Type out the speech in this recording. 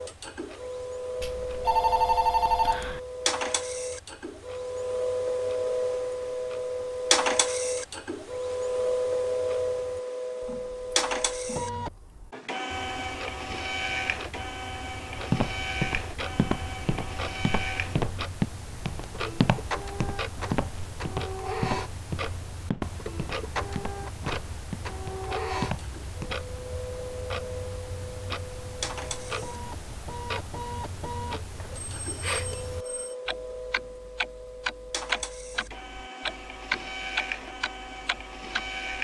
(no speech)